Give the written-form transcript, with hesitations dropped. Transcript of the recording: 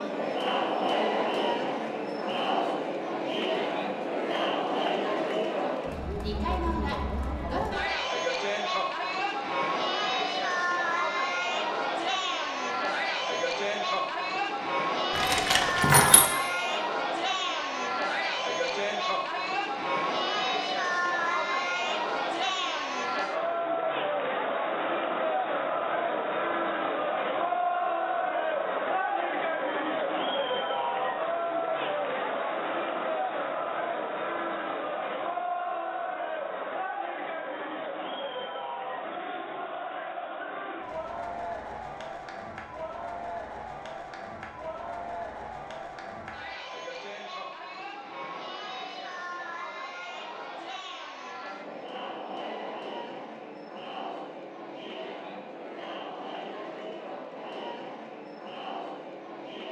(no speech)